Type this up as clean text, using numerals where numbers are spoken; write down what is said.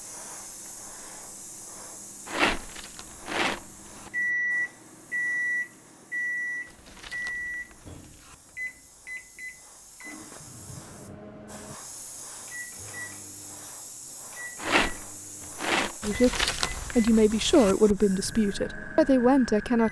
And you may be sure it would have been disputed. Where they went, I cannot